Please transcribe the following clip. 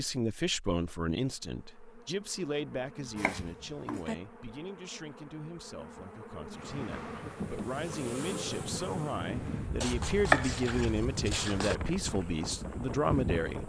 Releasing the fishbone for an instant, Gypsy laid back his ears in a chilling way, beginning to shrink into himself like a concertina, but rising amidship so high that he appeared to be giving an imitation of that peaceful beast, the dromedary.